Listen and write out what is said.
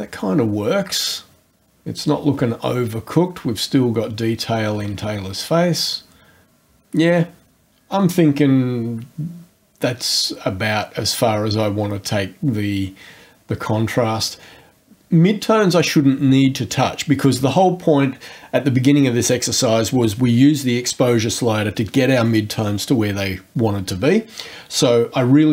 That kind of works. It's not looking overcooked. We've still got detail in Taylor's face. Yeah, I'm thinking that's about as far as I want to take the contrast. Midtones I shouldn't need to touch, because the whole point at the beginning of this exercise was we use the exposure slider to get our midtones to where they wanted to be. So I really